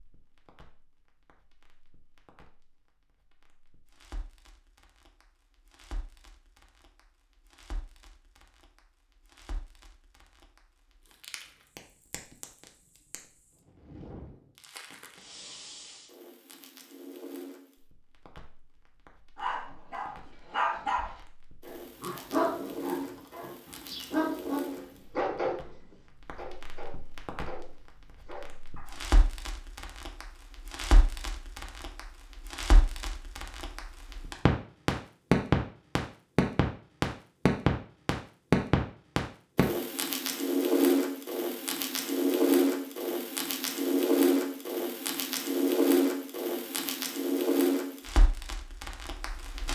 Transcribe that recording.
(no speech)